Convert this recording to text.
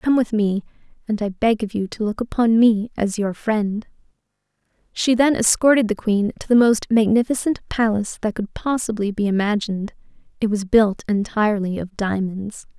Come with me, and I beg of you to look upon me as your friend." She then escorted the queen to the most magnificent palace that could possibly be imagined. It was built entirely of diamonds.